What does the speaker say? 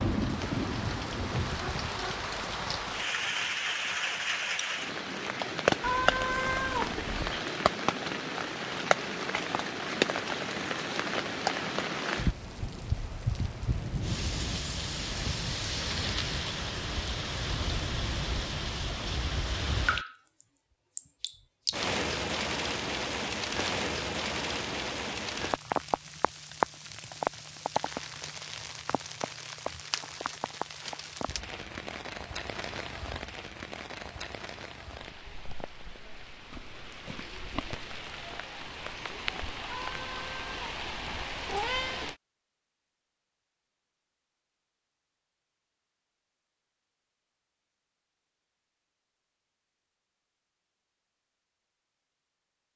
(no speech)